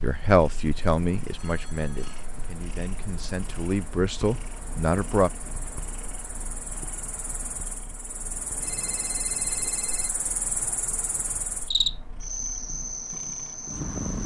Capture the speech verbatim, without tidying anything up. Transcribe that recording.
Your health, you tell me, is much mended. Can you then consent to leave Bristol? Not abrupt.